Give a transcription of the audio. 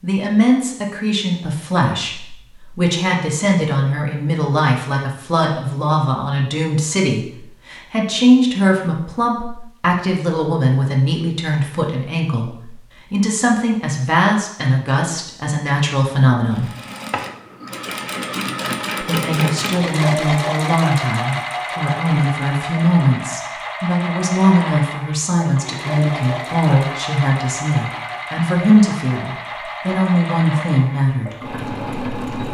The immense accretion of flesh, which had descended on her in middle life like a flood of lava on a doomed city, had changed her from a plump, active little woman with a neatly turned foot and ankle into something as vast and august as a natural phenomenon. They had stood in that room for a long time, or only for a few moments, but it was long enough for her silence to communicate all she had to say, and for him to feel that only one thing mattered.